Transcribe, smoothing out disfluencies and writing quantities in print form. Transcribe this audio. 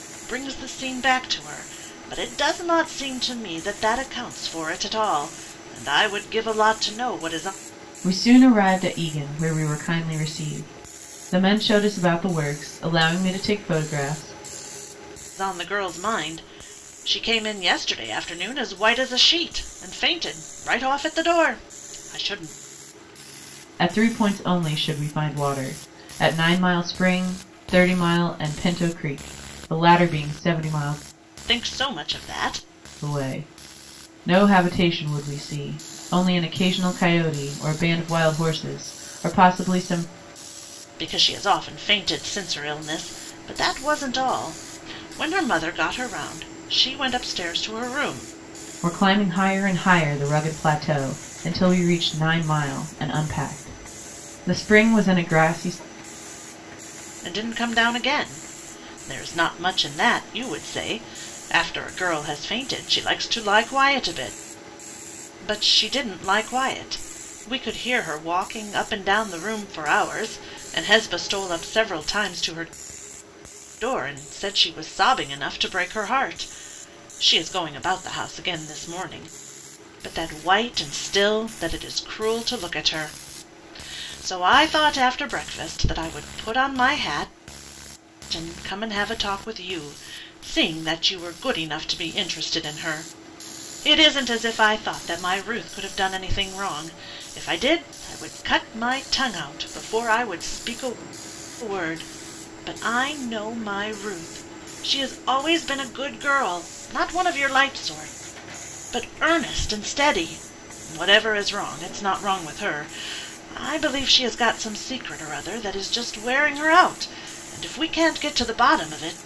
brings the scene back to her, but it does not seem to me that that accounts for it at all, and I would give a lot to know what is on. We soon arrived at Egan, where we were kindly received. The men showed us about the works, allowing me to take photographs. It's on the girl's mind. She came in yesterday afternoon as white as a sheet, and fainted right off at the door. I shouldn't. At 3 points only should we find water. At 9 Mile Spring, 30 Mile, and Pinto Creek, the latter being 70 miles. Think so much of that away. No habitation would we see, only an occasional coyote, or a band of wild horses, or possibly some... Because she has often fainted since her illness, but that wasn't all. When her mother got her round, she went upstairs to her room. We're climbing higher and higher the rugged plateau, until we reached 9 Mile, and unpacked. The spring was in a grassy... and didn't come down again. There's not much in that, you would say. After a girl has fainted, she likes to lie quiet a bit. But she didn't lie quiet. We could hear her walking up and down the room for hours, and Hesba stole up several times to her door and said she was sobbing enough to break her heart. She is going about the house again this morning, but that white and still that it is cruel to look at her. So I thought after breakfast that I would put on my hat and come and have a talk with you, seeing that you were good enough to be interested in her. It isn't as if I thought that my Ruth could have done anything wrong. If I did, I would cut my tongue out before I would speak a word. But I know my Ruth. She has always been a good girl, not one of your light sort, but earnest and steady. Whatever is wrong, it's not wrong with her. I believe she has got some secret or other that is just wearing her out, and if we can't get to the bottom of it,